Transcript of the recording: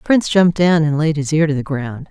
Prince jumped down and laid his ear to the ground.